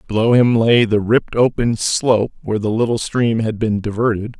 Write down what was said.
Below him lay the ripped open slope where the little stream had been diverted.